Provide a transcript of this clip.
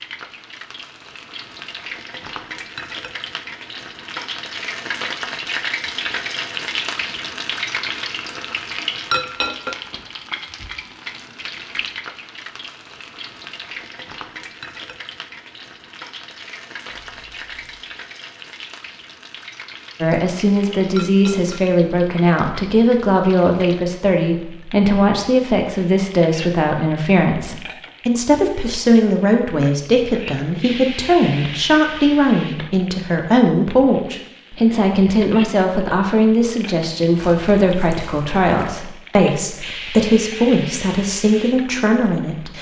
As soon as the disease has fairly broken out, to give a globule of Apis 30 and to watch the effects of this dose without interference. Instead of pursuing the roadway as Dick had done, he had turned sharply round into her own porch. Hence I content myself with offering this suggestion for further practical trials. Base, that his voice had a singular tremor in it,